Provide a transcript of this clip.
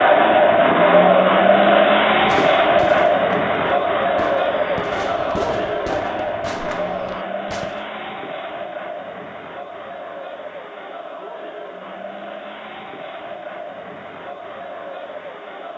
(no speech)